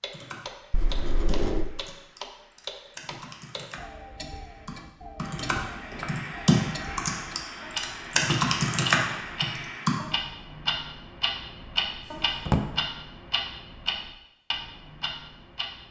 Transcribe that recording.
(no speech)